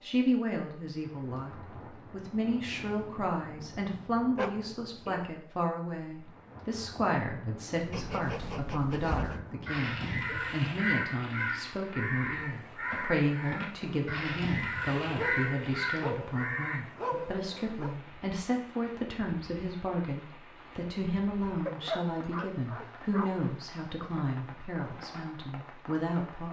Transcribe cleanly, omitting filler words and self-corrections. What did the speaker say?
She bewailed his evil lot with many shrill cries, and flung the useless flacket far away. This squire had set his heart upon the daughter of the King, and many a time spoke in her ear, praying her to give him again the love he had bestowed upon her but a stripling, and set forth the terms of his bargain, that to him alone shall I be given, who knows how to climb the perilous mountain without pause.